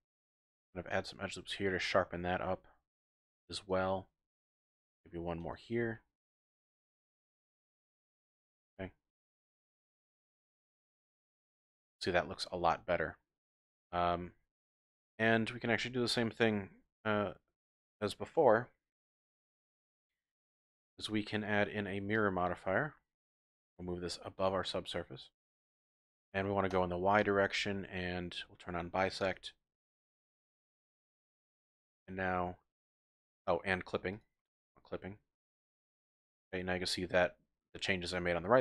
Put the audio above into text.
Kind of add some edge loops here to sharpen that up as well. Maybe one more here. Okay. See, that looks a lot better. And we can actually do the same thing as before, is we can add in a mirror modifier. We'll move this above our subsurface. And we want to go in the Y direction, and we'll turn on bisect. And now, oh, and clipping. Okay, now you can see that the changes I made on the right